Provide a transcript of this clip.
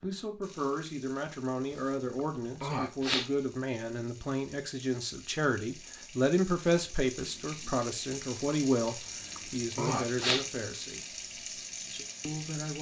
Whoso prefers either matrimony or other ordinance before the good of man and the plain exigence of charity, let him profess Papist or Protestant or what he will, he is no better than a Pharisee.